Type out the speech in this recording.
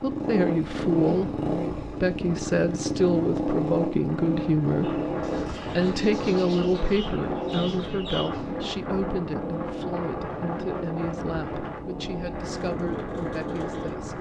Look there, you fool, Becky said, still with provoking good humor. And taking a little paper out of her belt, she opened it and flung it into Emmy's lap, which she had discovered on Becky's desk.